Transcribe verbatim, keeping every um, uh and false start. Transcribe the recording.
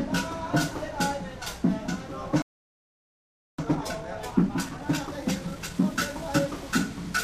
(no speech)